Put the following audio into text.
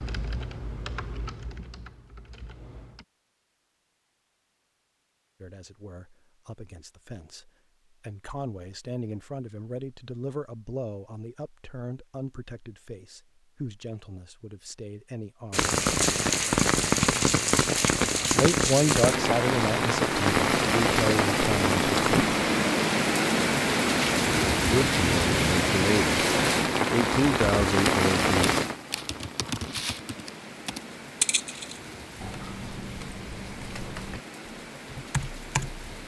as it were, up against the fence, and Conway standing in front of him ready to deliver a blow on the upturned, unprotected face, whose gentleness would have stayed any arm. Late one dark Saturday night in September, replaying the time. $18,000.